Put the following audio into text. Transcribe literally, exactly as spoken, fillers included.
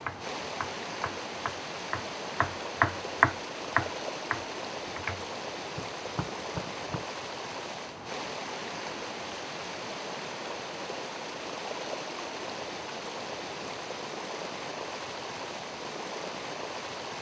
(no speech)